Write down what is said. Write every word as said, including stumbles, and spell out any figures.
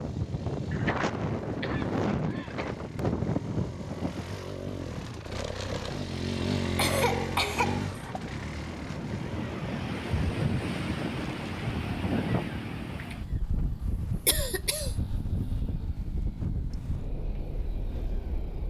(no speech)